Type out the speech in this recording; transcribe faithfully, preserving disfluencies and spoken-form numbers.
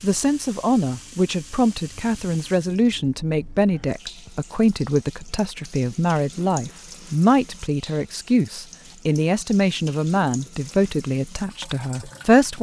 The sense of honour which had prompted Catherine's resolution to make Bennydeck acquainted with the catastrophe of married life might plead her excuse in the estimation of a man devotedly attached to her. First